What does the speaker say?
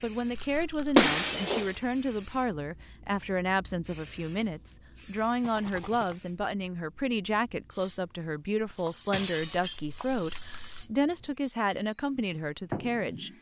But when the carriage was announced and she returned to the parlour, after an absence of a few minutes, drawing on her gloves and buttoning her pretty jacket close up to her beautiful, slender, dusky throat, Denis took his hat and accompanied her to the carriage.